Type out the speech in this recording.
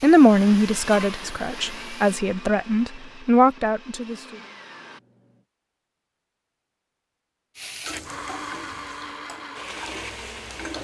In the morning, he discarded his crutch, as he had threatened, and walked out into the street.